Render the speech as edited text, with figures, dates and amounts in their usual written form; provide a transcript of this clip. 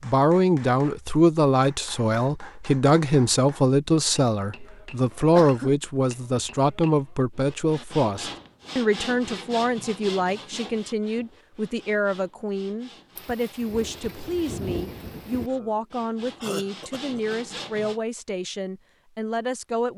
Burrowing down through the light soil, he dug himself a little cellar, the floor of which was the stratum of perpetual frost. Return to Florence if you like, she continued, with the air of a queen. But if you wish to please me, you will walk on with me to the nearest railway station, and let us go at